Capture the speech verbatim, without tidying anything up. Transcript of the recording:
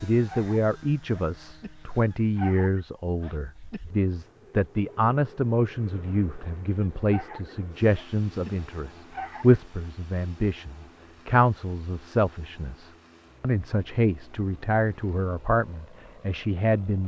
It is that we are each of us twenty years older. It is that the honest emotions of youth have given place to suggestions of interest, whispers of ambition, counsels of selfishness. Not in such haste to retire to her apartment as she had been